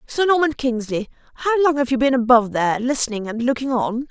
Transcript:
Sir Norman Kingsley, how long have you been above there, listening and looking on?